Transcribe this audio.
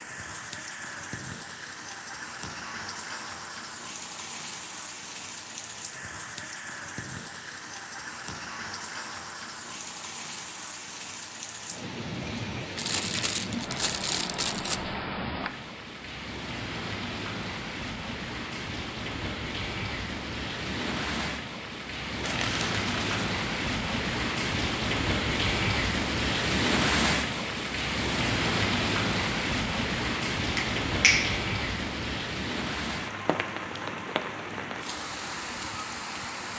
(no speech)